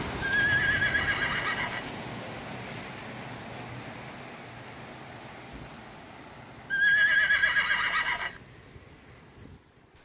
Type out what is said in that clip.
(no speech)